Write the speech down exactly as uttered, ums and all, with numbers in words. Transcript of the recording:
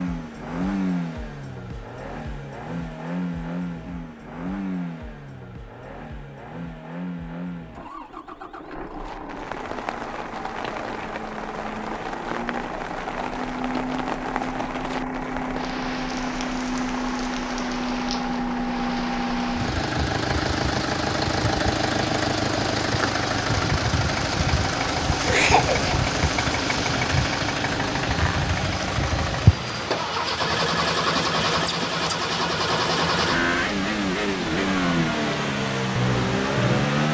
(no speech)